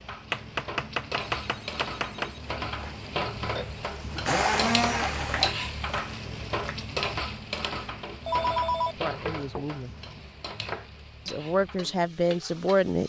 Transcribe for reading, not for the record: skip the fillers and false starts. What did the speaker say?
Workers have been subordinate